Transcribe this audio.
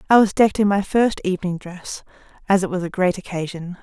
I was decked in my first evening dress, as it was a great occasion,